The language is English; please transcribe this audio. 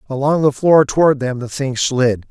Along the floor toward them, the thing slid.